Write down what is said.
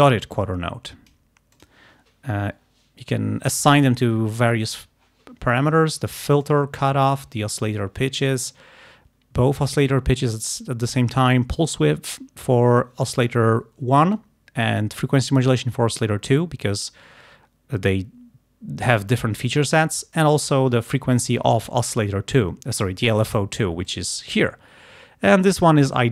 dotted quarter node. You can assign them to various parameters, the filter cutoff, the oscillator pitches, both oscillator pitches at the same time, pulse width for oscillator 1 and frequency modulation for oscillator 2, because they have different feature sets, and also the frequency of oscillator 2, the LFO2, which is here. And this one is